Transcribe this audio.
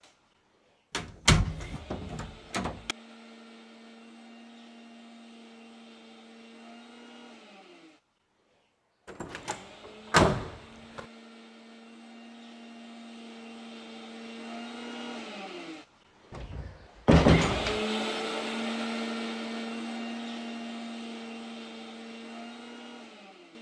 (no speech)